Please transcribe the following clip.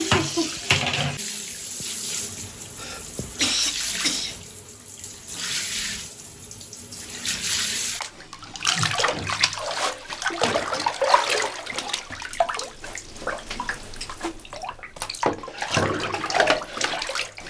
(no speech)